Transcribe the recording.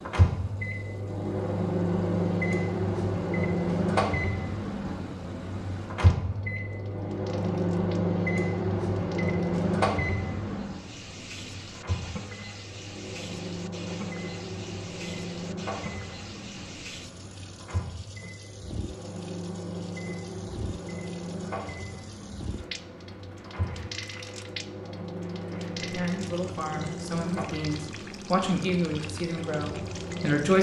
Little farm, sowing beans, watching eagerly to see them grow, and rejoicing